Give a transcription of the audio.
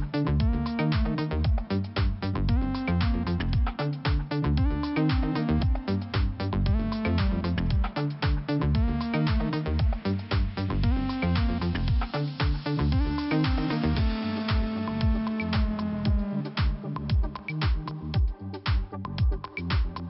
(no speech)